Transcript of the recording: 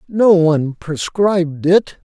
No one prescribed it.